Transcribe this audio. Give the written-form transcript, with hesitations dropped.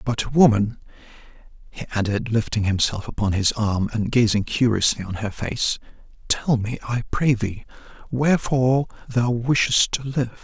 But a woman," he added, lifting himself upon his arm and gazing curiously on her face, "tell me, I pray thee, wherefore thou wishest to live?"